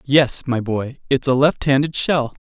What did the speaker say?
Yes, my boy, it's a left-handed shell.